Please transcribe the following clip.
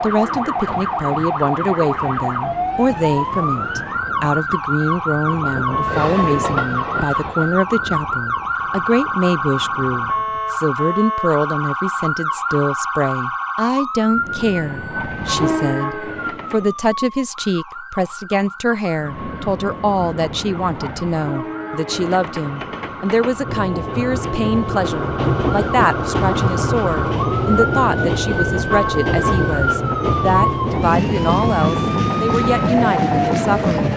The rest of the picnic party had wandered away from them, or they from it. Out of the green-grown mound of fallen masonry by the corner of the chapel, a great maybush grew, silvered and pearled on every scented still spray. "I don't care," she said, for the touch of his cheek pressed against her hair told her all that she wanted to know, that she loved him, and there was a kind of fierce pain pleasure, like that of scratching a sore, in the thought that she was as wretched as he was, that, divided in all else, they were yet united in their suffering.